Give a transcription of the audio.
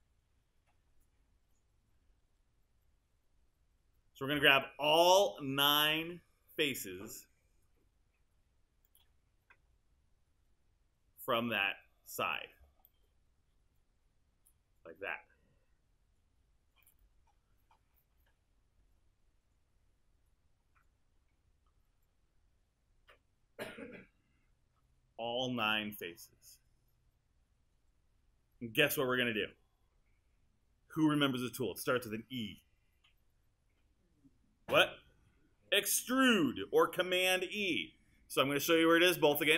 So we're going to grab all 9 faces from that side. Like that. All 9 faces. And guess what we're going to do? Who remembers the tool? It starts with an E. What? Extrude, or Command E. So I'm going to show you where it is both again.